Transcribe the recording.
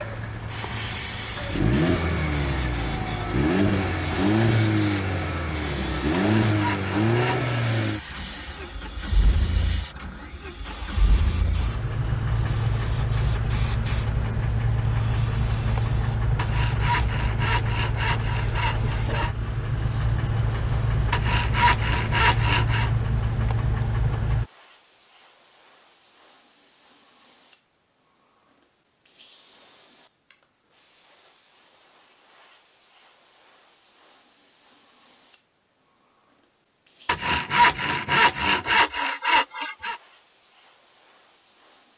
(no speech)